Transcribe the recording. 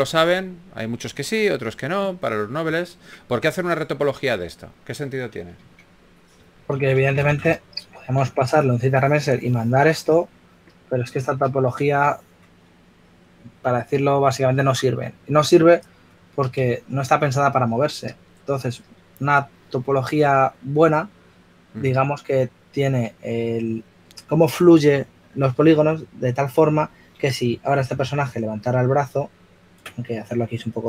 Lo saben, hay muchos que sí, otros que no, para los nobles. ¿Por qué hacer una retopología de esto? ¿Qué sentido tiene? Porque evidentemente podemos pasarle un Citarremeser y mandar esto, pero es que esta topología, para decirlo básicamente, no sirve. No sirve porque no está pensada para moverse. Entonces, una topología buena, digamos que tiene cómo fluye los polígonos de tal forma que si ahora este personaje levantara el brazo, aunque hacerlo aquí es un poco